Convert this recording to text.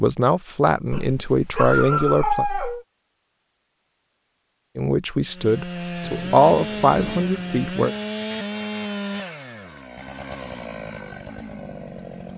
was now flattened into a triangular platform in which we stood to all of 500 feet where